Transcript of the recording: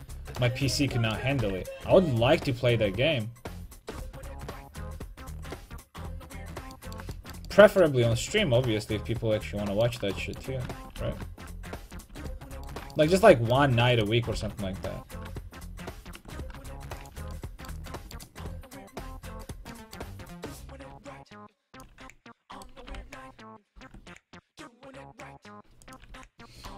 my PC cannot handle it. I would like to play that game. Preferably on stream, obviously, if people actually want to watch that shit too, right? Like, just like one night a week or something like that.